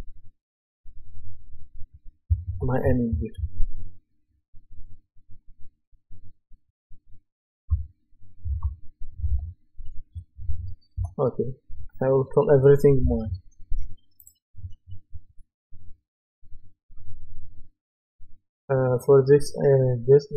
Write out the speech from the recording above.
my energy. Okay, I will call everything more. For this